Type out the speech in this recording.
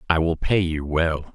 I will pay you well.